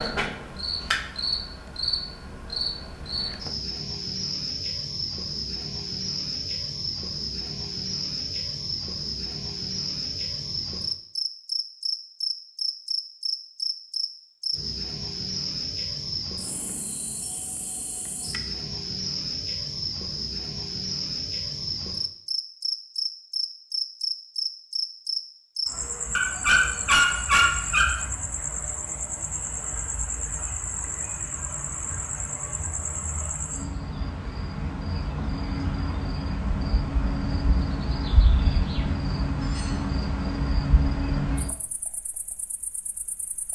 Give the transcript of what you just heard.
(no speech)